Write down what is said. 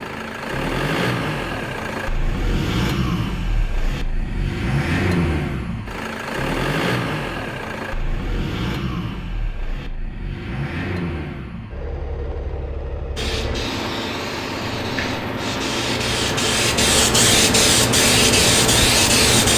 (no speech)